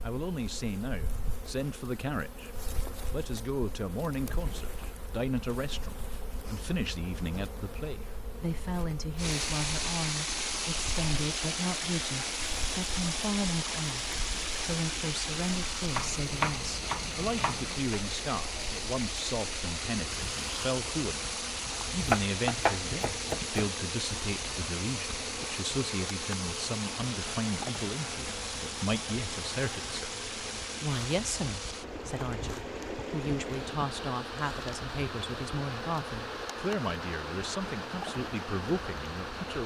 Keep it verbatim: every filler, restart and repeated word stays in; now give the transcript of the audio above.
I will only say now, send for the carriage. Let us go to a morning concert, dine at a restaurant, and finish the evening at the play. They fell into his while her arms, extended but not rigid, kept him far enough off to let their surrendered face say the rest. The light of the clearing sky, at once soft and penetrating, fell through him. Even the event of his death failed to dissipate the delusion which associated him with some undefined evil influence that might yet assert itself. Why, yes, sir, said Archie, who usually tossed off half a dozen papers with his morning coffee. Claire, my dear, there is something absolutely provoking in your utter